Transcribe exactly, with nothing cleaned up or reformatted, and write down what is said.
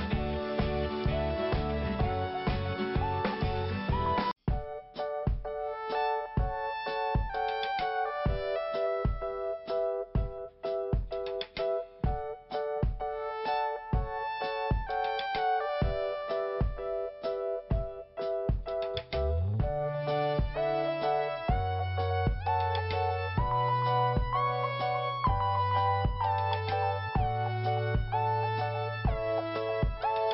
(no speech)